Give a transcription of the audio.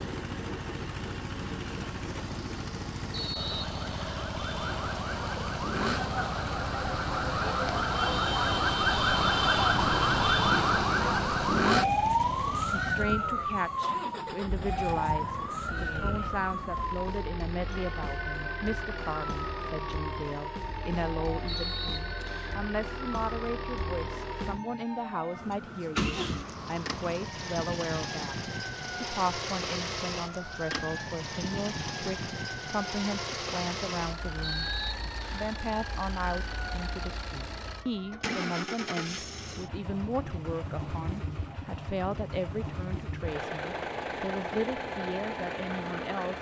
Trained to catch, to individualize the tone sounds that floated in a medley about him. "Mr. Carling," said Jimmie Dale in a low, even key, "unless you moderate your voice, someone in the house might hear you. I'm quite well aware of that." He paused for an instant on the threshold for a single, quick, comprehensive glance around the room, then passed on out into the street. He, for months on end, with even more to work upon, had failed at every turn to trace her. There was little fear that anyone else